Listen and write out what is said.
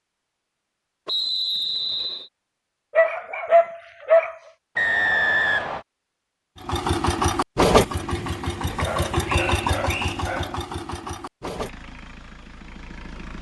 (no speech)